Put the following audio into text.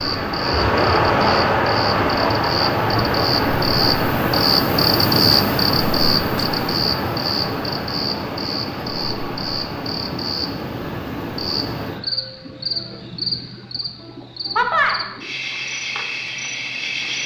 Papa!